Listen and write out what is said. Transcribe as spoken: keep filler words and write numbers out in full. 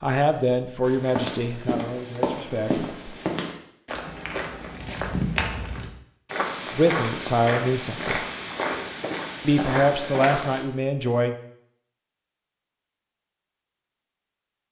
I have been, for your majesty, not only with great respect. With me, sire, means something. Be perhaps the last night we may enjoy